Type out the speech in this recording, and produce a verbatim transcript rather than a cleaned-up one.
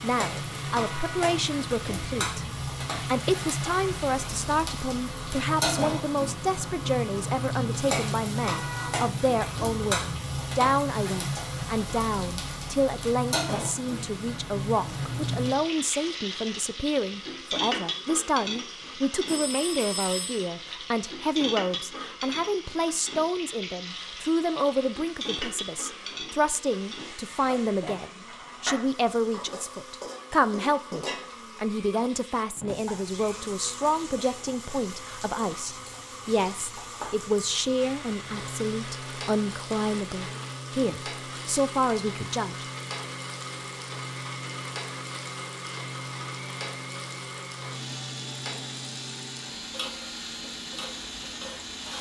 Now, our preparations were complete, and it was time for us to start upon perhaps one of the most desperate journeys ever undertaken by men of their own will. Down I went, and down, till at length I seemed to reach a rock which alone saved me from disappearing forever. This done, we took the remainder of our gear and heavy robes, and having placed stones in them, threw them over the brink of the precipice, trusting to find them again, should we ever reach its foot. Come, help me. And he began to fasten the end of his rope to a strong projecting point of ice. Yes, it was sheer and absolute, unclimbable. Here, so far as we could judge.